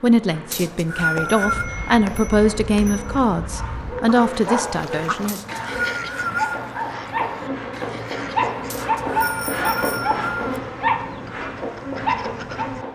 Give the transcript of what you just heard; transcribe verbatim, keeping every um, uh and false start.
when at length she had been carried off, Anna proposed a game of cards, and after this diversion had...